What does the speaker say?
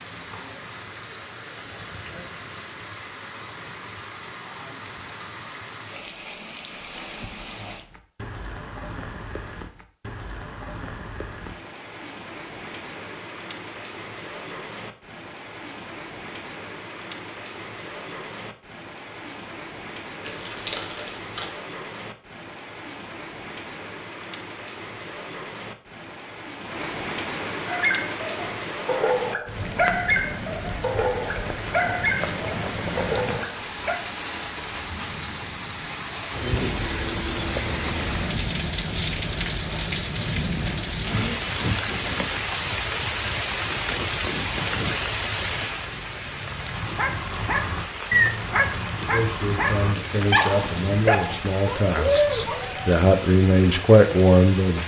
Finish up a number of small tasks. The hut remains quite warm, though